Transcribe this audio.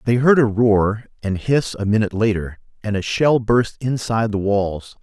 They heard a roar and hiss a minute later, and a shell burst inside the walls.